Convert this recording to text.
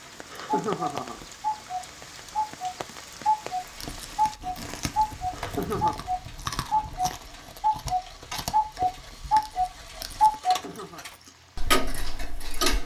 (no speech)